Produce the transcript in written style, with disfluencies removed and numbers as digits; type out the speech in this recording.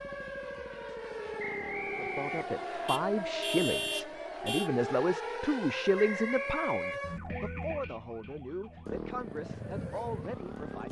Bought up at 5 shillings, and even as low as 2 shillings in the pound, before the holder knew that Congress had already provided